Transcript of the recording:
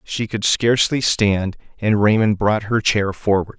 She could scarcely stand, and Raymond brought her chair forward.